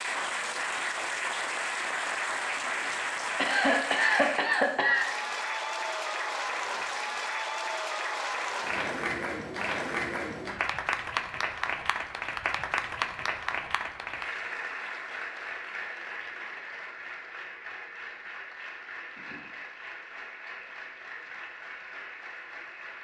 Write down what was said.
(no speech)